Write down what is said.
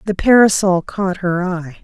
The parasol caught her eye.